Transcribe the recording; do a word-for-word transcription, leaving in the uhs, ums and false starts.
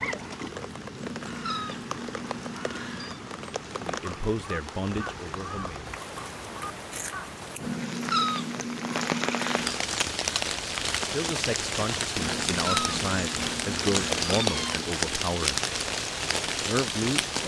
impose their bondage over her maid. Still, the sex consciousness in our society has grown abnormal and overpowering. Serve me